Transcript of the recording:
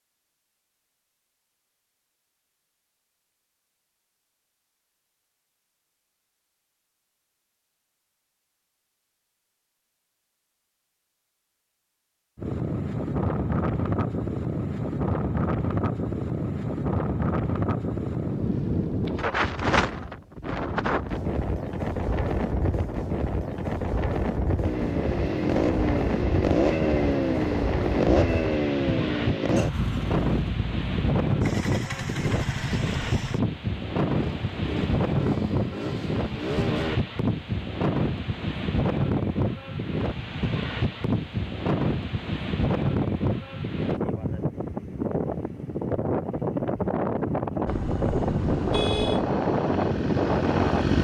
(no speech)